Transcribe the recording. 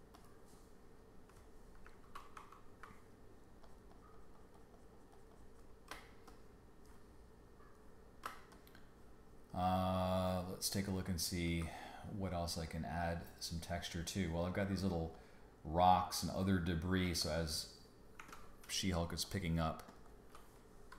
Let's take a look and see what else I can add some texture to. Well, I've got these little rocks and other debris, so as She-Hulk is picking up